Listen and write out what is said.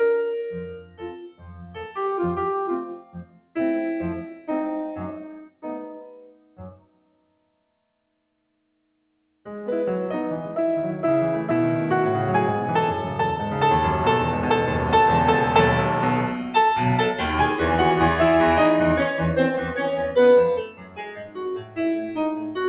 (no speech)